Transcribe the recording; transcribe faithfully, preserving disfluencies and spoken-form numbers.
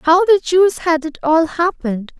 How the Jews had it all happened.